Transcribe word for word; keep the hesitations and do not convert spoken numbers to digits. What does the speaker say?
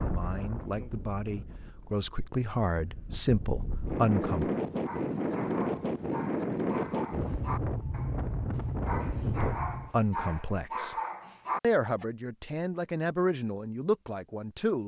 The mind, like the body, grows quickly hard, simple, uncomfortable. Uncomplex. There, Hubbard, you're tanned like an aboriginal, and you look like one, too.